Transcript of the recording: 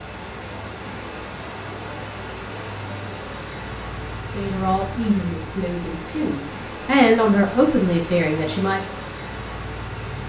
These are all easy to do too. And on her openly fearing that she might